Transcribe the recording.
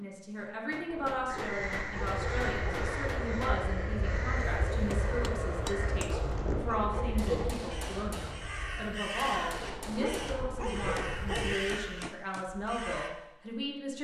To hear everything about Australia and Australians, it certainly was an easy contrast to Miss Phillips's distaste for all things and people colonial. But above all, Miss Phillips's warm consideration for Alice Melville had weaned Mr.